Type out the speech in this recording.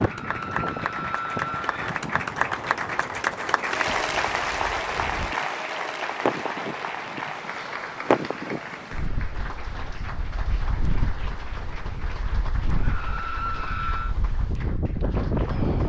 (no speech)